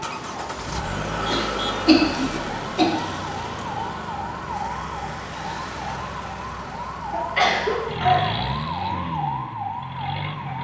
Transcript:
(no speech)